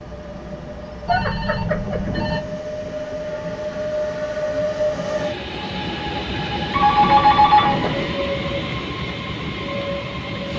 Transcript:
(no speech)